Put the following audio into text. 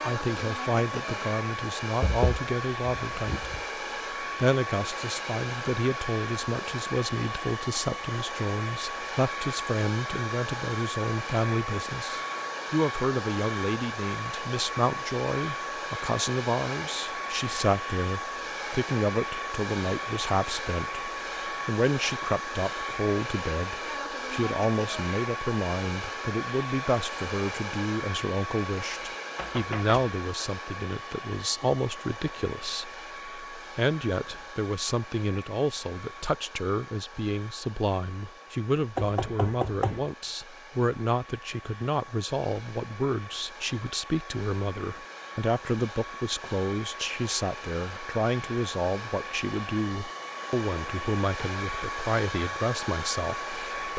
I think he'll find that the garment is not altogether watertight. Then Augustus, finding that he had told as much as was needful to Septimus Jones, left his friend and went about his own family business. "You have heard of a young lady named Miss Mountjoy, a cousin of ours?" She sat there, thinking of it till the night was half spent, and when she crept up cold to bed, she had almost made up her mind that it would be best for her to do as her uncle wished. Even now there was something in it that was almost ridiculous, and yet there was something in it also that touched her as being sublime. She would have gone to her mother at once, were it not that she could not resolve what words she would speak to her mother. And after the book was closed, she sat there, trying to resolve what she would do. No one to whom I can with propriety address myself